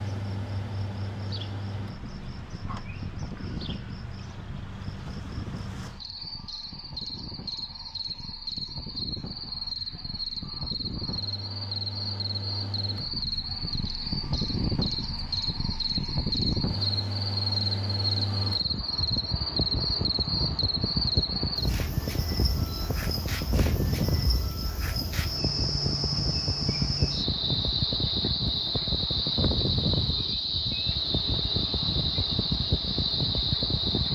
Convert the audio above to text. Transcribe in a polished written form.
(no speech)